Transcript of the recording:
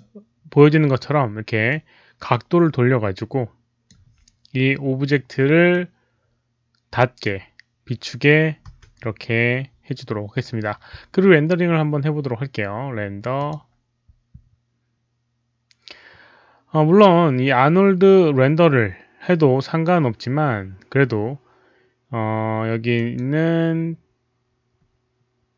보여지는 것처럼 이렇게 각도를 돌려가지고 이 오브젝트를 닿게 비추게 이렇게 해주도록 하겠습니다. 그리고 렌더링을 한번 해보도록 할게요. 렌더. 물론 이 아놀드 렌더를 해도 상관없지만 그래도 여기 있는